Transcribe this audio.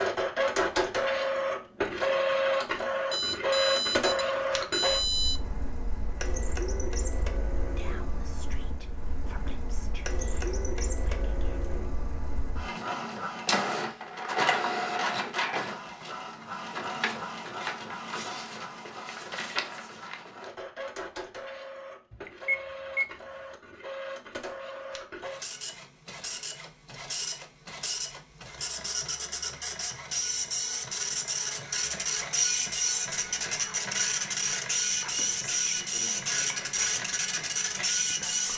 (no speech)